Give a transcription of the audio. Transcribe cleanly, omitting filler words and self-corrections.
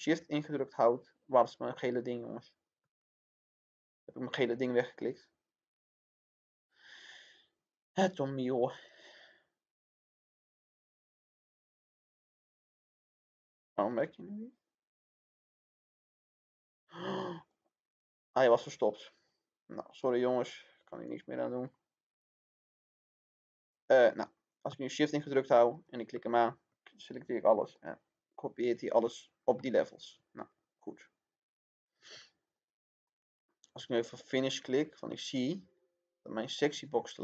Shift ingedrukt houdt, was mijn gele ding, jongens. Heb ik mijn gele ding weggeklikt. Tommy, joh. Waarom werkt je nu niet? Hij was verstopt. Nou, sorry jongens. Kan hier niks meer aan doen. Nou, als ik nu Shift ingedrukt hou en ik klik hem aan, selecteer ik alles en kopieert hij alles op die levels. Nou, goed. Als ik nu even Finish klik, van ik zie dat mijn sectiebox